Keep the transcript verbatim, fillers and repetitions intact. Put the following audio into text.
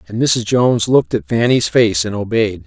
and Missus Jones looked at Fanny's face and obeyed.